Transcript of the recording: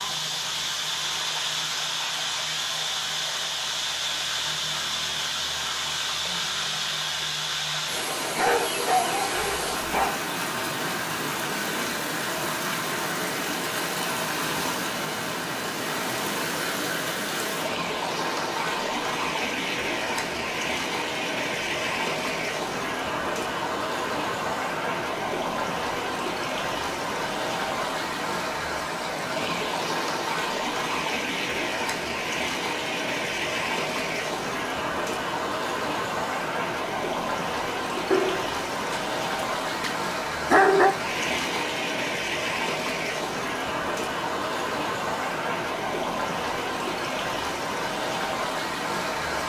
(no speech)